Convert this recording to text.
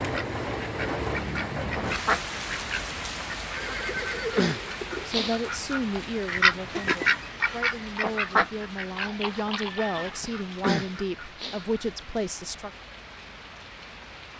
So that it soon the ear would have offended. Right in the middle of the field Malign there yawns a well exceeding wide and deep, of which its place is struck